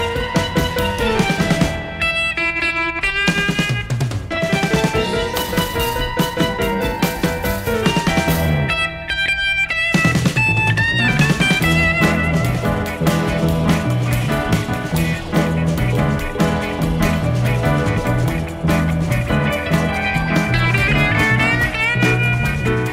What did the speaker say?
(no speech)